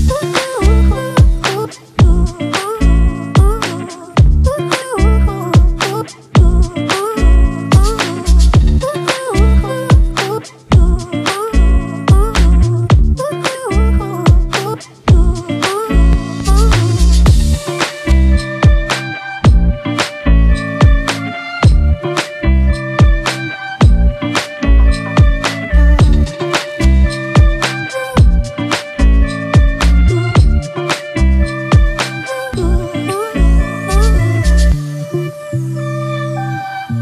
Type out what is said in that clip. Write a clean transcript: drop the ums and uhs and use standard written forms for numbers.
(no speech)